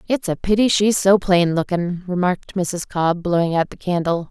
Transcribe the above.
"It's a pity she's so plain looking," remarked Mrs. Cobb, blowing out the candle.